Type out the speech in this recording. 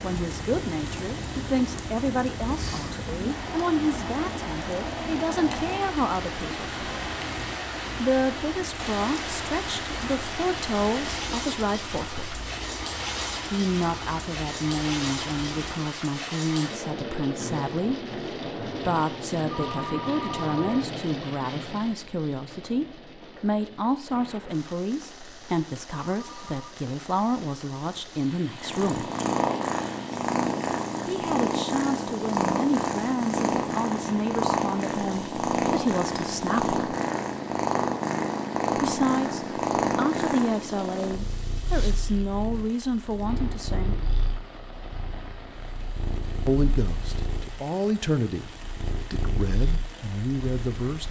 When he's good-natured, he thinks everybody else ought to be, and when he's bad-tempered, he doesn't care how other people feel. The biggest frog stretched the 4 toes of his right forefoot. "Enough out of that mange, and recalls my greed," said the prince sadly. But Becafico, determined to gratify his curiosity, made all sorts of inquiries, and discovered that Gilliflower was lodged in the next room. He had a chance to win many friends and have all his neighbors fond of him, but he was too snappy. Besides, after the eggs are laid, there is no reason for wanting to sing. Holy Ghost, to all eternity. Dick read and reread the verse